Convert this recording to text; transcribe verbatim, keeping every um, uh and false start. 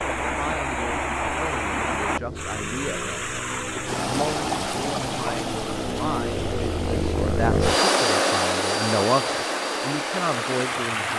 triangle just idea. Most triangle in mind is this or that particular triangle and no other. And you cannot avoid doing